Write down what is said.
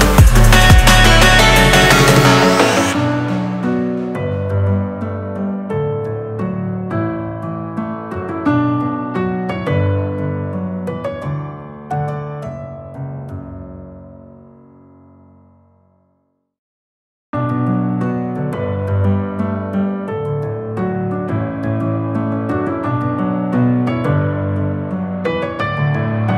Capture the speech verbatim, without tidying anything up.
(no speech)